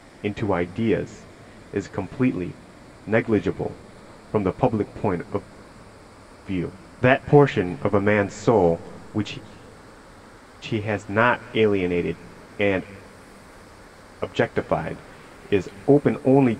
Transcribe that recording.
into ideas is completely negligible from the public point of view. That portion of a man's soul which he has not alienated and objectified is open only